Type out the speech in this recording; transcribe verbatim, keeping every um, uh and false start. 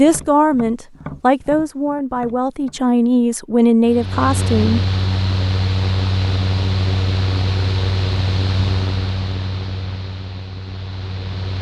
This garment, like those worn by wealthy Chinese when in native costume,